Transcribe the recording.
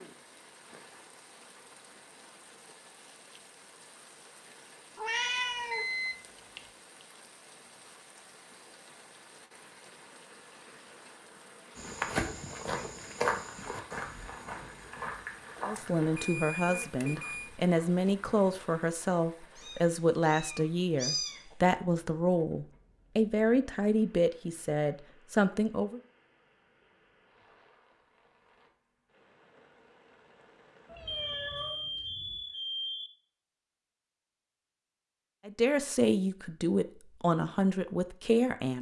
Linen to her husband and as many clothes for herself as would last a year. That was the rule. A very tidy bit, he said, something over. I dare say you could do it on 100 with care, Anne.